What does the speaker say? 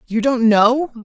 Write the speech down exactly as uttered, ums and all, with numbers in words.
You don't know?